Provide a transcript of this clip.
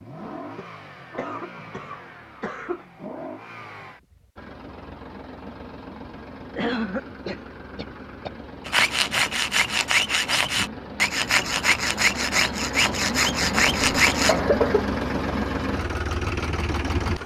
(no speech)